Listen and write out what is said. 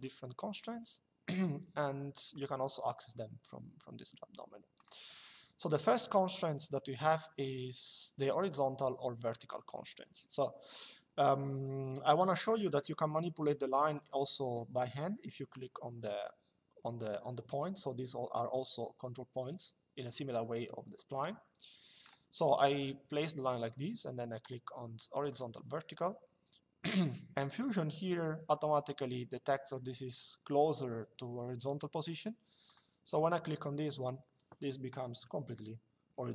different constraints, and you can also access them from this drop-down menu. So the first constraints that we have is the horizontal or vertical constraints. So I want to show you that you can manipulate the line also by hand if you click on the point. So these are also control points in a similar way of the spline. So I place the line like this, and then I click on horizontal, vertical, and Fusion here automatically detects that this is closer to horizontal position. So when I click on this one, this becomes completely